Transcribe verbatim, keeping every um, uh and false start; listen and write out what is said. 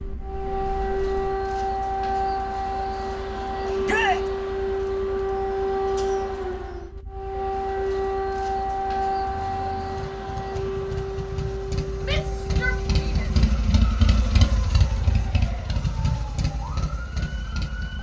(no speech)